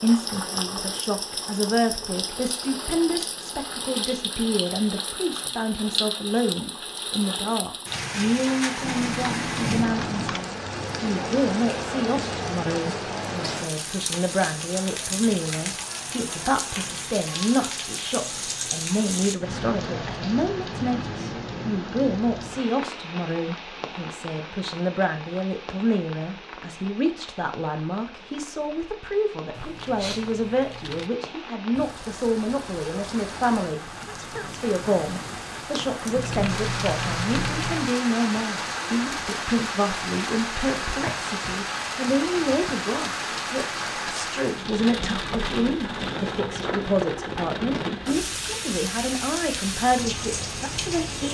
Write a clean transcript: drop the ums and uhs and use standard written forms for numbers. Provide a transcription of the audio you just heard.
Instantly, with a shock as of earthquake, the stupendous spectacle disappeared, and the priest found himself alone, in the dark, kneeling upon the depths of the mountainside. "You will not see us tomorrow," he said, pushing the brandy a little nearer. "He is about to sustain a nasty shock, and may need a restorative at a moment's notice." "You will not see us tomorrow," he said, pushing the brandy a little nearer. As he reached that landmark, he saw with approval that punctuality was a virtue of which he had not the sole monopoly in the Smith family. As for your form, the shock was extended far, and you can do no more. He looked at Prince Vasily in perplexity, and only made a guess that Stroke was an attack of Lee, the fixed deposits department. Miss Gregory had an eye compared with which that